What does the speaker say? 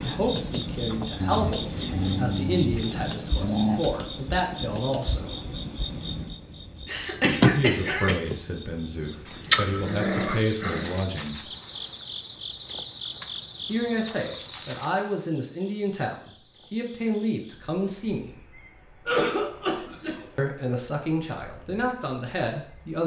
Hope he carried the elbow, as the Indians had discussed before, but that failed also. He is afraid, said Ben-Zoof, but he will have to pay for his lodging. Hearing I say that I was in this Indian town, he obtained leave to come and see me. And a sucking child. They knocked on the head, the other